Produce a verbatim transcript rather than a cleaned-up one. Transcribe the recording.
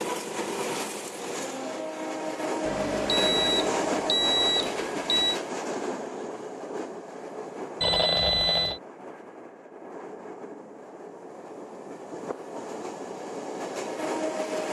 (no speech)